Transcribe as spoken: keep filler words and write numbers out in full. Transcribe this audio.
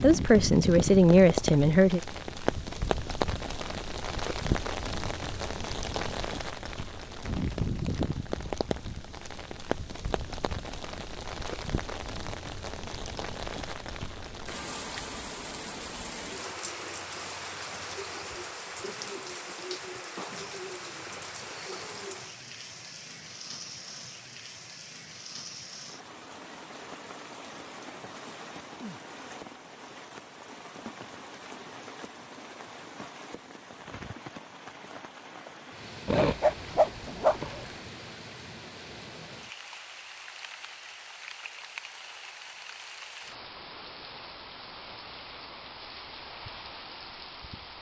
Those persons who were sitting nearest him and heard him